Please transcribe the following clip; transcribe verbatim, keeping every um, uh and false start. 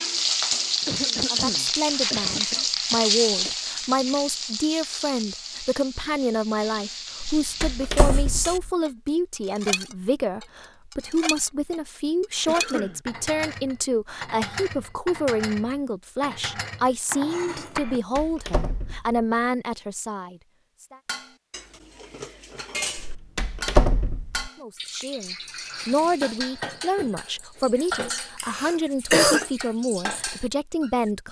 And that splendid man, my ward, my most dear friend, the companion of my life, who stood before me so full of beauty and of vigour, but who must within a few short minutes be turned into a heap of quivering mangled flesh. I seemed to behold her, and a man at her side, most sheer. Nor did we learn much, for beneath us, a hundred and twenty feet or more, the projecting bend